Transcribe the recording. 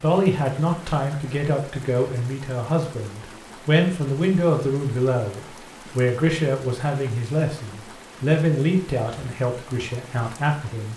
Dolly had not time to get up to go and meet her husband, when from the window of the room below, where Grisha was having his lesson, Levin leaped out and helped Grisha out after him,